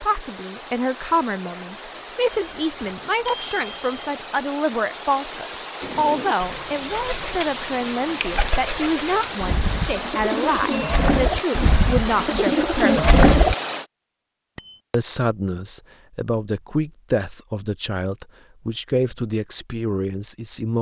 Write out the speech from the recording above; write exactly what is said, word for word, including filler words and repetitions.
Possibly, in her calmer moments, Missus Eastman might have shrunk from such a deliberate falsehood, although it was said of her in Lynnfield that she was not one to stick at a lie when the truth would not serve her purpose. The sadness about the quick death of the child, which gave to the experience its emotion,